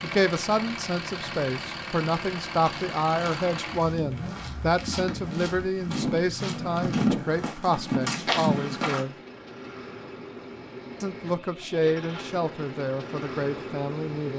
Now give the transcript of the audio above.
It gave a sudden sense of space, for nothing stopped the eye or hedged one in. That sense of liberty in space and time which great prospects always give. Look of shade and shelter there for the great family meeting.